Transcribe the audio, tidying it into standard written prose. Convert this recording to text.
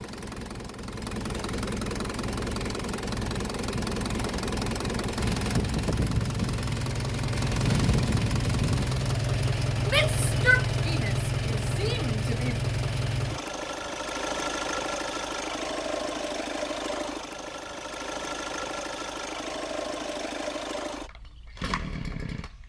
(no speech)